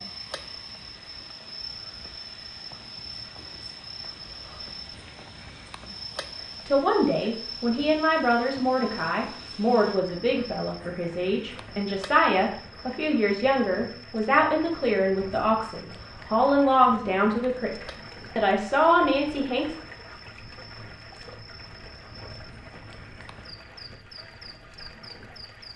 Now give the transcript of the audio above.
Till one day, when he and my brothers Mordecai, Mord was a big fellow for his age, and Josiah, a few years younger, was out in the clearing with the oxen, hauling logs down to the creek, that I saw Nancy Hanks